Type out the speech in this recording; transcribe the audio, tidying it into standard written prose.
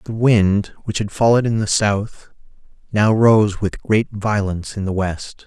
The wind, which had fallen in the south, now rose with great violence in the west.